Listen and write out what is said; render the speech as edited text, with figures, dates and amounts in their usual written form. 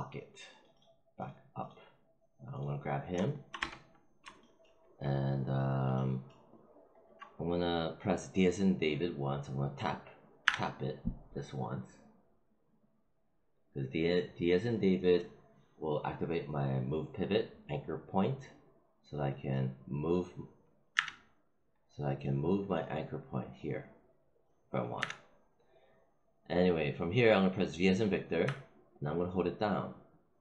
pocket back up. I'm gonna grab him, and I'm gonna press D as in David once. I'm gonna tap it just once, because D as in David will activate my move pivot anchor point, so that I can move my anchor point here if I want. Anyway, from here I'm gonna press V as in Victor, and I'm gonna hold it down.